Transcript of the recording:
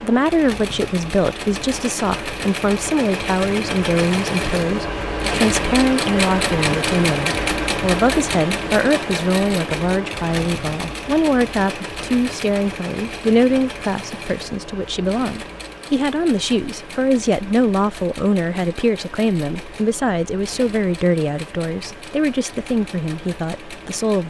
The matter of which it was built is just as soft, and formed similar towers and domes and pillars, transparent and rocking within, while above his head, our earth was rolling like a large fiery ball. One wore a cap of 2 staring pillars, denoting the class of persons to which she belonged. He had on the shoes, for as yet no lawful owner had appeared to claim them, and besides, it was so very dirty out of doors. They were just the thing for him, he thought. The soul of